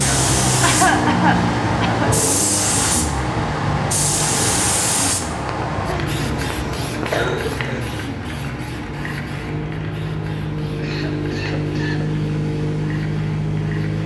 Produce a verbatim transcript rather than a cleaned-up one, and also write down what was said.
(no speech)